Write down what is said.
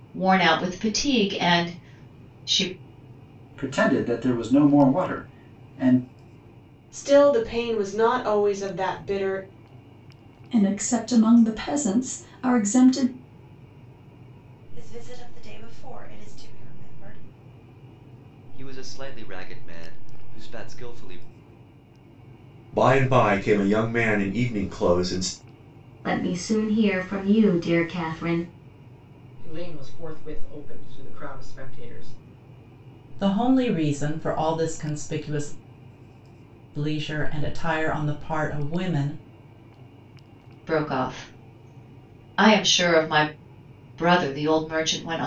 worn out with fatigue, and she pretended that there was no more water, and still the pain was not always of that bitter. And except among the peasants are exempted. His visit of the day before, it is to be remembered. He was a slightly ragged man, who spat skillfully. By and by came a young man in evening clothes and... Let me soon hear from you, dear Catherine. Elaine was forthwith opened to the crowd of spectators. The homely reason for all this conspicuous leisure and attire on the part of women broke off. I am sure of my brother, the old merchant went on.